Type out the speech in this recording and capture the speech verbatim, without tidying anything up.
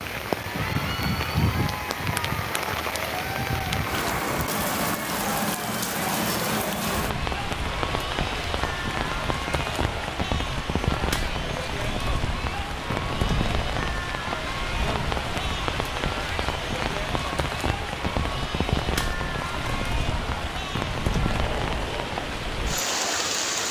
(no speech)